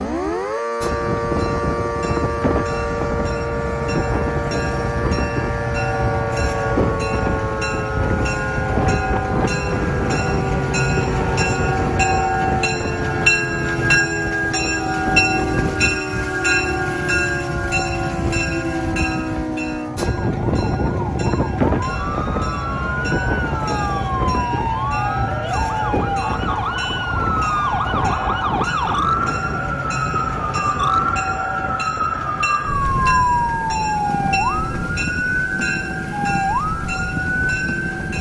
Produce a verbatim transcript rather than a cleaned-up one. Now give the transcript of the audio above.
(no speech)